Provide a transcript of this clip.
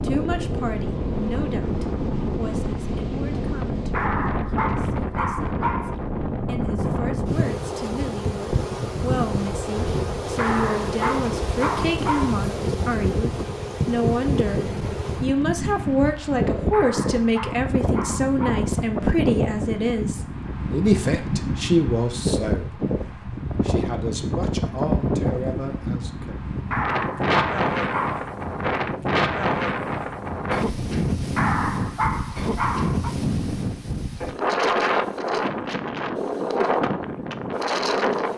Too much party, no doubt, was his inward commentary when he received the summons, and his first words to Millie were, "Well, Missy, so you are down with fruitcake and market, are you? No wonder. You must have worked like a horse to make everything so nice and pretty as it is." In effect, she was so. She had as much arm terror as